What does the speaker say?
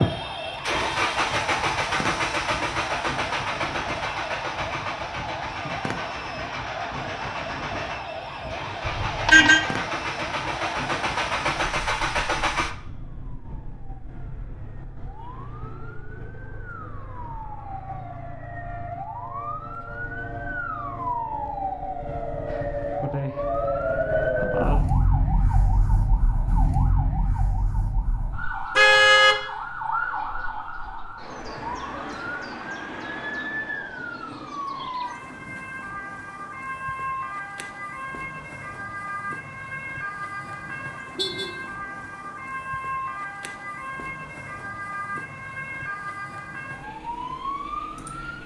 (no speech)